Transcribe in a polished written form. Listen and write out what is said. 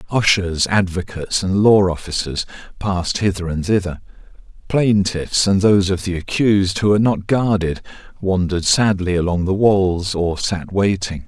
Ushers, advocates, and law officers passed hither and thither. Plaintiffs and those of the accused who were not guarded wandered sadly along the walls or sat waiting.